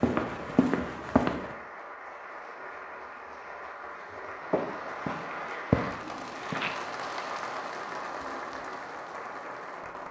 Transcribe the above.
(no speech)